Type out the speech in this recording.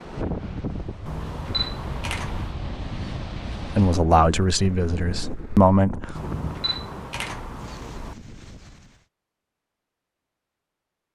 and was allowed to receive visitors. Moment.